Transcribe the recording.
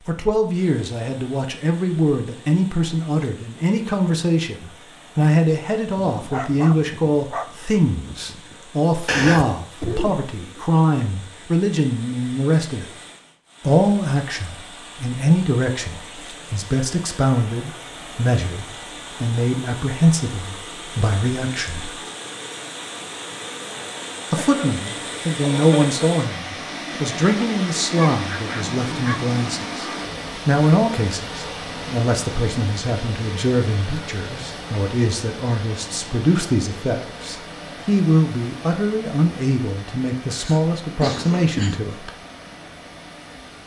For 12 years, I had to watch every word that any person uttered in any conversation, and I had to head it off what the English call things, off love, poverty, crime, religion, and the rest of it. All action in any direction is best expounded, measured, and made apprehensible by reaction. A footman, thinking no one saw him, was drinking in the slime that was left in the glasses. Now in all cases, unless the person has happened to observe in pictures how it is that artists produce these effects, he will be utterly unable to make the smallest approximation to it.